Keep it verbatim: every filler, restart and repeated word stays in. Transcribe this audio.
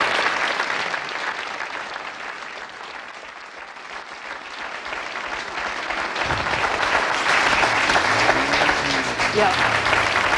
Yeah.